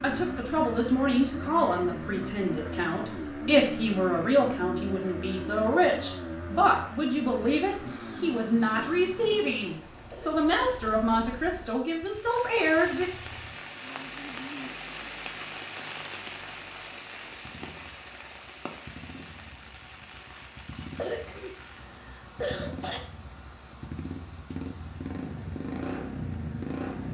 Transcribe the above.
I took the trouble this morning to call on the pretended Count. If he were a real Count, he wouldn't be so rich. But, would you believe it? He was not receiving. So the master of Monte Cristo gives himself airs with...